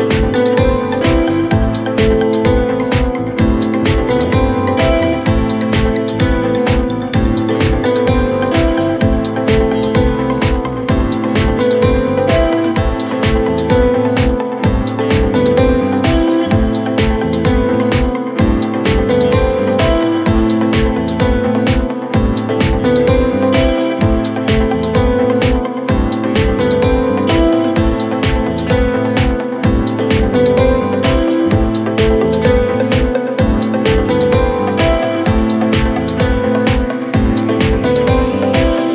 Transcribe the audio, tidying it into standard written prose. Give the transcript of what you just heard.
(no speech)